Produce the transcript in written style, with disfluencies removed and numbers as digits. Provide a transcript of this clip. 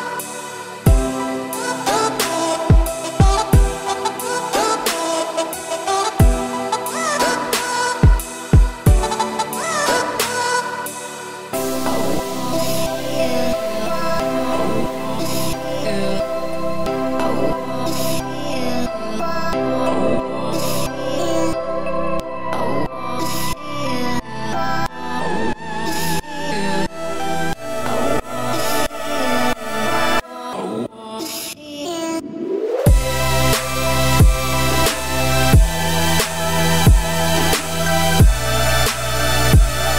(no speech)